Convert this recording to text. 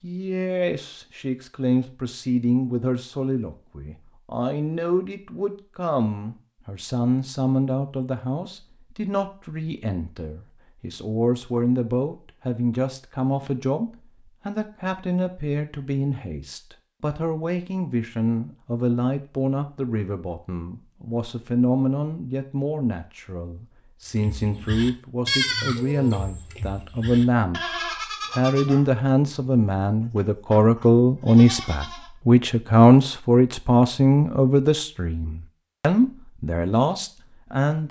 "Yes," she exclaims, proceeding with her soliloquy, "I knowed it would come." Her son, summoned out of the house, did not re enter. His oars were in the boat, having just come off a job, and the captain appeared to be in haste. But her waking vision of a light borne up the river bottom was a phenomenon yet more natural, since in truth was it a real light, that of a lamp, carried in the hands of a man with a coracle on his back, which accounts for its passing over the stream. There last, and